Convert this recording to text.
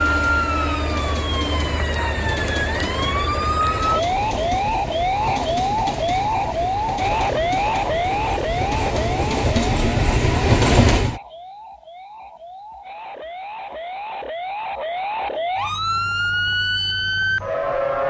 (no speech)